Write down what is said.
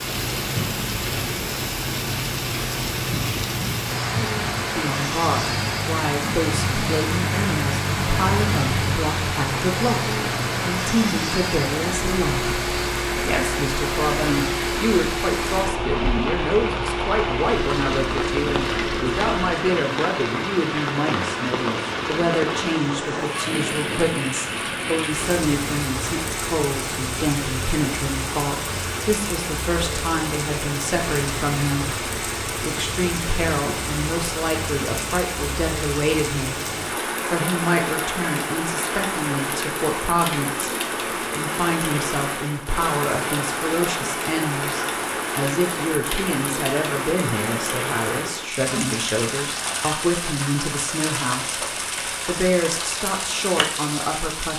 While those flaming animals piled up block after block, intending to bury us alive. Yes, Mr. Cloven, you were quite soft-spoken. Your nose was quite white when I looked at you, and without my bitter brother, you would be mighty smelly. The weather changed with its usual quickness, going suddenly from intense cold to damp and penetrating fog. This was the first time they had been separated from him. Extreme peril and most likely a frightful death awaited him, for he might return unsuspectingly to Fort Providence and find himself in the power of these ferocious animals. As if Europeans had ever been here, said Iris, shrugging her shoulders. Off with him into the snow house. The bears stopped short on the upper